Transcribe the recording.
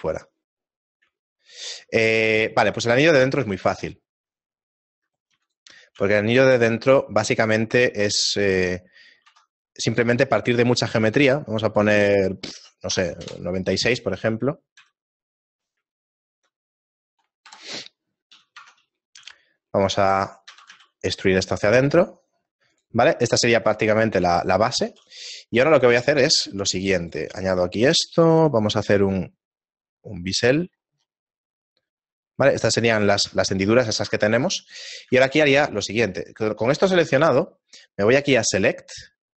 fuera. Vale, pues el anillo de dentro es muy fácil. Porque el anillo de dentro básicamente es simplemente partir de mucha geometría. Vamos a poner, no sé, 96, por ejemplo. Vamos a extruir esto hacia adentro. ¿Vale? Esta sería prácticamente la base. Y ahora lo que voy a hacer es lo siguiente. Añado aquí esto. Vamos a hacer un bisel. ¿Vale? Estas serían las hendiduras, esas que tenemos. Y ahora aquí haría lo siguiente. Con esto seleccionado, me voy aquí a Select